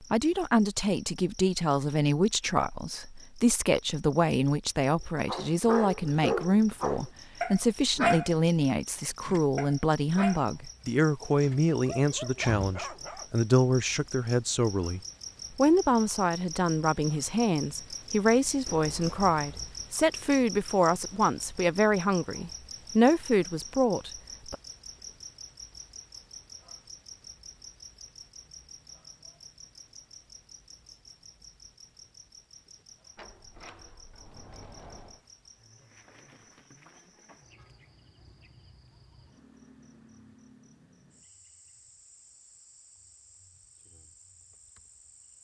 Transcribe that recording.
I do not undertake to give details of any witch trials. This sketch of the way in which they operated is all I can make room for, and sufficiently delineates this cruel and bloody humbug. The Iroquois immediately answered the challenge, and the Delawares shook their heads soberly. When the Barmecide had done rubbing his hands, he raised his voice and cried, "Set food before us at once, we are very hungry." No food was brought,